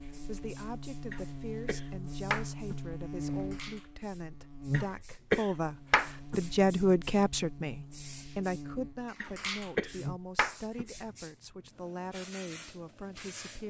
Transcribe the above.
was the object of the fierce and jealous hatred of his old lieutenant, Dak Kova, the Jed who had captured me, and I could not but note the almost studied efforts which the latter made to affront his superior.